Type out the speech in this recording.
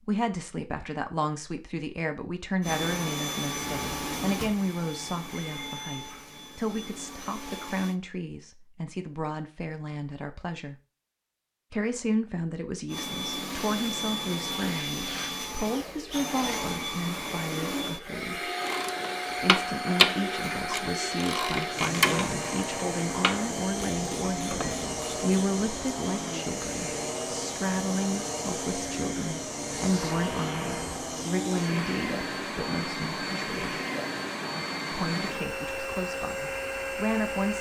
We had to sleep after that long sweep through the air, but we turned out early enough next day, and again we rose softly up the height, till we could top the crowning trees and see the broad, fair land at our pleasure. Harry soon found that it was useless, tore himself loose for a moment, pulled his revolver, and fired a hole. Instantly, each of us was seized by 5 women, each holding arm or leg or head. We were lifted like children, straddling helpless children, and borne onward, wriggling indeed, but most uncontrolled. Pointed to Kate, which was close by, ran up one